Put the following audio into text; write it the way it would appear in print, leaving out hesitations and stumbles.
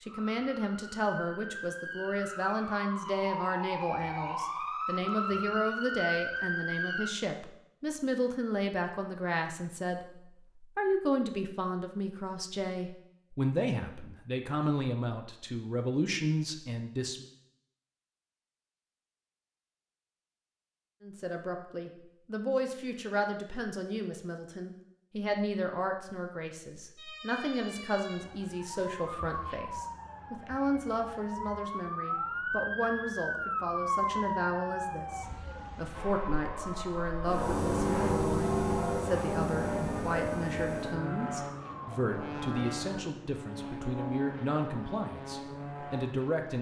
She commanded him to tell her which was the glorious Valentine's Day of our naval annals, the name of the hero of the day, and the name of his ship. Miss Middleton lay back on the grass and said, "Are you going to be fond of me, Crossjay?" When they happen, they commonly amount to revolutions and said abruptly, "The boy's future rather depends on you, Miss Middleton." He had neither arts nor graces, nothing of his cousin's easy social front face. With Alan's love for his mother's memory, but one result could follow such an avowal as this. "A fortnight since you were in love with Miss Milroy," said the other in quiet, measured tones. Vert to the essential difference between a mere non-compliance and a direct and